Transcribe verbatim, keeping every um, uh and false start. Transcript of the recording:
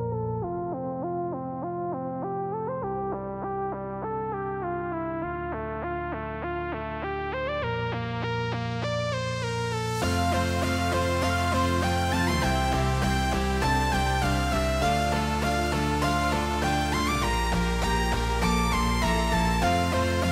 (no speech)